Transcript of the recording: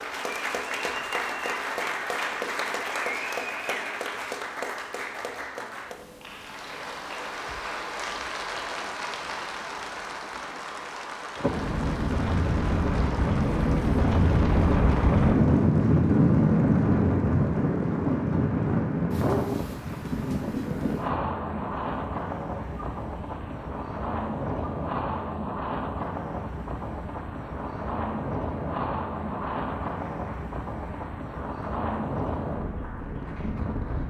(no speech)